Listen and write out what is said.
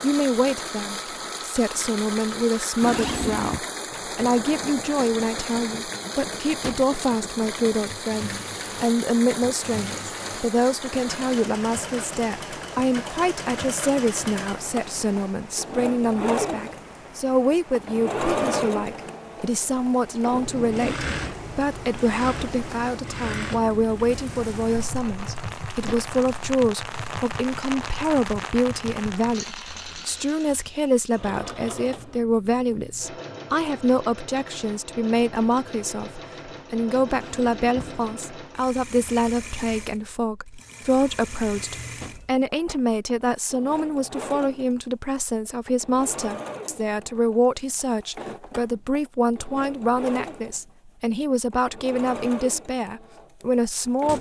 "You may wait then," said Sir Norman with a smothered growl, "and I give you joy when I tell you. But keep the door fast, my good old friend, and admit no strangers, for those who can tell you my master is dead." "I am quite at your service now," said Sir Norman, springing on horseback, "so I'll wait with you quick as you like. It is somewhat long to relate, but it will help to beguile the time while we are waiting for the royal summons. It was full of jewels of incomparable beauty and value, strewn as carelessly about as if they were valueless. I have no objections to be made a marquis of, and go back to La Belle France, out of this land of plague and fog." George approached, and intimated that Sir Norman was to follow him to the presence of his master, there to reward his search, but the brief one twined round the necklace, and he was about giving up in despair, when a small